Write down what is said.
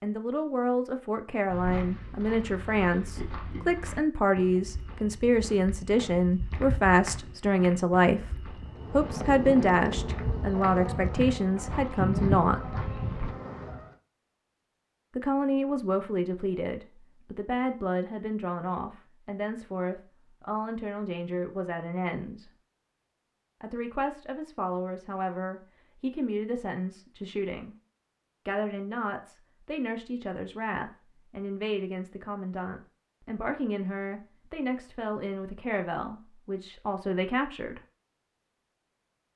In the little world of Fort Caroline, a miniature France, cliques and parties, conspiracy and sedition were fast stirring into life. Hopes had been dashed, and wild expectations had come to naught. The colony was woefully depleted, but the bad blood had been drawn off, and thenceforth all internal danger was at an end. At the request of his followers, however, he commuted the sentence to shooting. Gathered in knots, they nursed each other's wrath, and inveighed against the commandant. Embarking in her, they next fell in with a caravel, which also they captured.